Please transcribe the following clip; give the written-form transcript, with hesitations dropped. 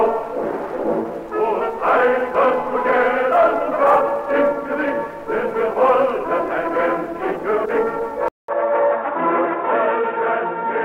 (no speech)